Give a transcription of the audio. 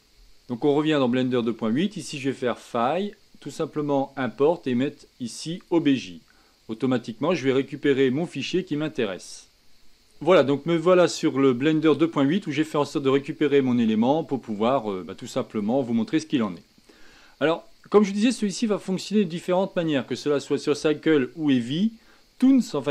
Donc on revient dans Blender 2.8, ici je vais faire File, tout simplement Import et mettre ici OBJ. Automatiquement je vais récupérer mon fichier qui m'intéresse. Voilà, donc me voilà sur le Blender 2.8 où j'ai fait en sorte de récupérer mon élément pour pouvoir tout simplement vous montrer ce qu'il en est. Alors, comme je disais, celui-ci va fonctionner de différentes manières, que cela soit sur Cycle ou Eevee. Toons, en fait,